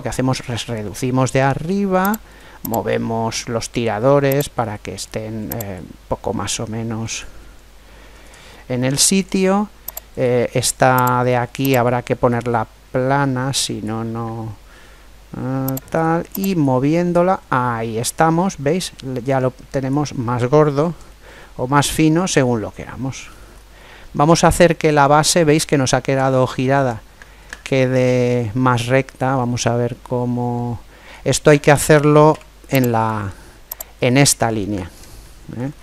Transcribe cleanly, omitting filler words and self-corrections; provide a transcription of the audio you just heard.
Lo que hacemos es reducimos de arriba, movemos los tiradores para que estén poco más o menos en el sitio. Esta de aquí habrá que ponerla plana, si no, no tal, y moviéndola, ahí estamos, ¿veis? Ya lo tenemos más gordo o más fino según lo queramos. Vamos a hacer que la base, veis que nos ha quedado girada, quede más recta. Vamos a ver cómo... Esto hay que hacerlo en esta línea, ¿eh?